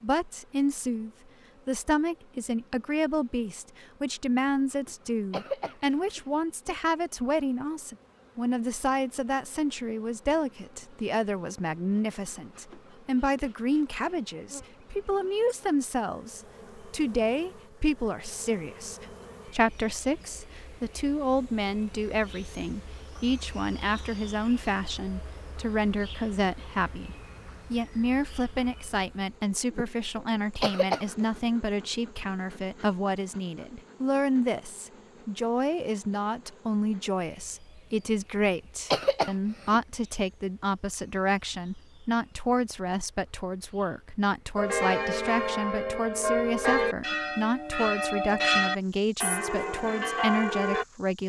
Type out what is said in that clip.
But, in sooth, the stomach is an agreeable beast which demands its due, and which wants to have its wedding also. One of the sides of that century was delicate, the other was magnificent, and by the green cabbages, people amuse themselves. Today, people are serious. Chapter 6. The two old men do everything, each one after his own fashion, to render Cosette happy. Yet mere flippant excitement and superficial entertainment is nothing but a cheap counterfeit of what is needed. Learn this: joy is not only joyous, it is great, and ought to take the opposite direction, not towards rest but towards work, not towards light distraction but towards serious effort, not towards reduction of engagements but towards energetic regulation.